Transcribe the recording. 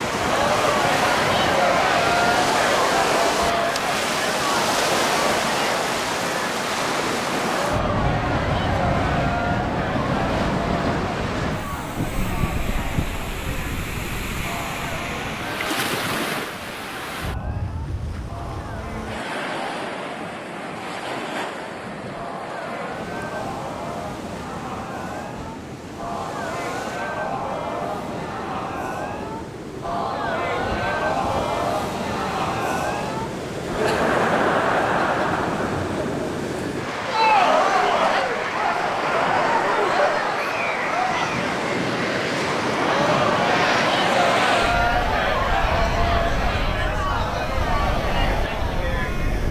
(no speech)